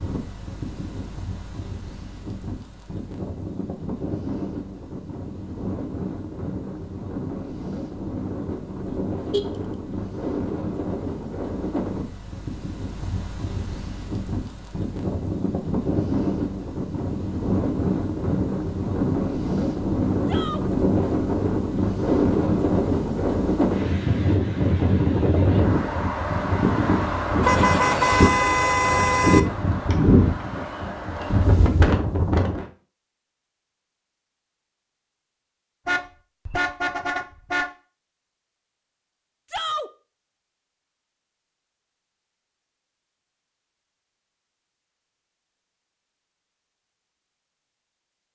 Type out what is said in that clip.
(no speech)